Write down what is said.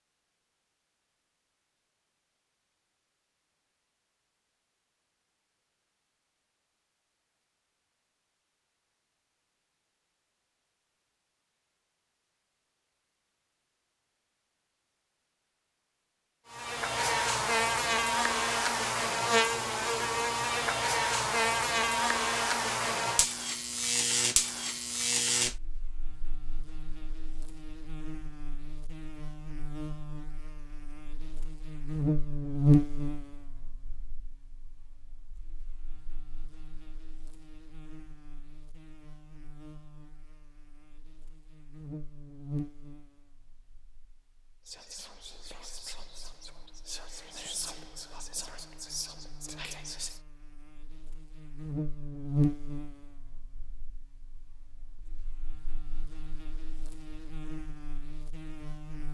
(no speech)